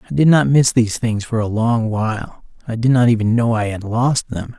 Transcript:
I did not miss these things for a long while. I did not even know I had lost them.